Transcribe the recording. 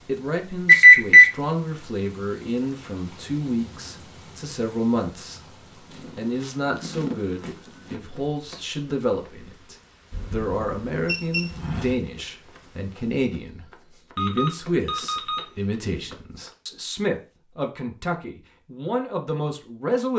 It ripens to a stronger flavor in from 2 weeks to several months, and is not so good if holes should develop in it. There are American, Danish and Canadian, even Swiss, imitations. Smith of Kentucky, one of the most resolute